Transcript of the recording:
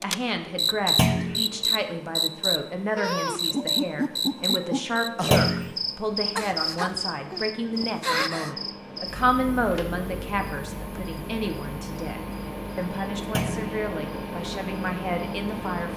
A hand had grasped each tightly by the throat, another hand seized the hair, and with a sharp jerk, pulled the head on one side, breaking the neck in a moment. A common mode among the Kaffirs of putting anyone to death. Then punished one severely by shoving my head in the fire